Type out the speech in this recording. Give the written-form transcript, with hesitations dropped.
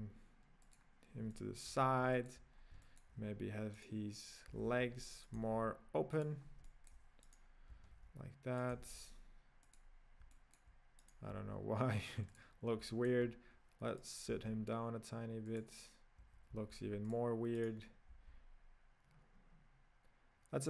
him to the side. Maybe have his legs more open, like that. I don't know why. Looks weird. Let's sit him down a tiny bit. Looks even more weird. Let's